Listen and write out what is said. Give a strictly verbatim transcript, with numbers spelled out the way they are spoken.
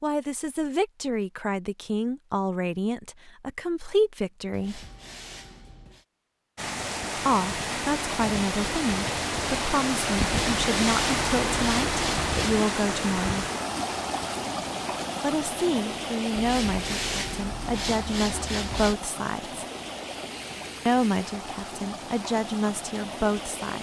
"Why, this is a victory!" cried the king, all radiant. "A complete victory!" "Ah, that's quite another thing. But promise me that you should not be killed tonight, that you will go tomorrow." "Let us see, for you know, my dear captain, a judge must hear both sides." "No, my dear captain, a judge must hear both sides."